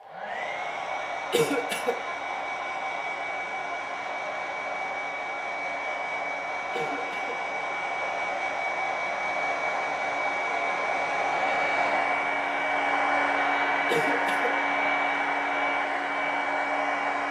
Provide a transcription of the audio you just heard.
(no speech)